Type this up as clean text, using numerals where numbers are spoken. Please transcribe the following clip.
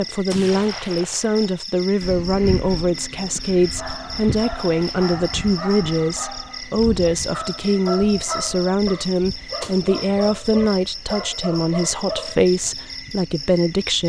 for the melancholy sound of the river running over its cascades and echoing under the 2 bridges. Odors of decaying leaves surrounded him, and the air of the night touched him on his hot face like a benediction.